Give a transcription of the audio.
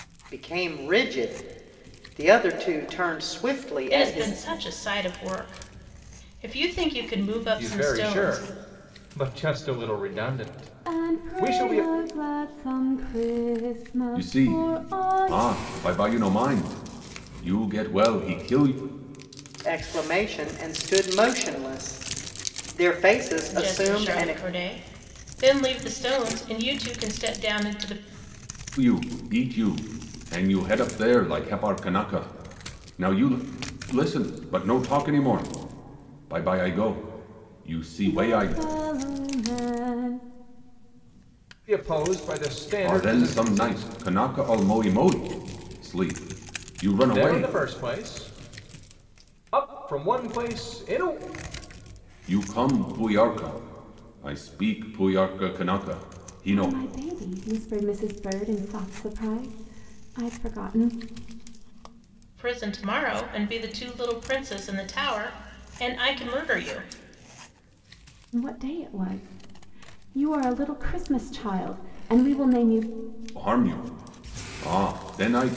became rigid. The other two turned swiftly at his... It has been such a sight of work. If you think you can move up some stones... He's very sure, but just a little redundant. We shall be... You see, by value no mind. You get well, he kill you. Exclamation, and stood motionless. Their faces assumed an... Then leave the stones, and you two can step down into the... You, eat you, and you head up there like Hepar Kanaka. Now you listen, but no talk anymore. Bye-bye I go. You see way I... Be opposed by the standard... Are then some nights, Kanaka al Moi Moi. Sleep. You run away. In the first place. Up from one place, in. You come, Puyarka. I speak Puyarka Kanaka. He know. My baby, whispered Mrs. Bird in soft surprise. I'd forgotten. Prison tomorrow and be the two little princes in the tower, and I can murder you. What day it was? You are a little Christmas child, and we will name you... Harm you. Ah, then I...